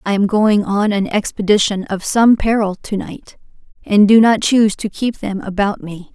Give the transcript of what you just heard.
I am going on an expedition of some peril tonight, and do not choose to keep them about me.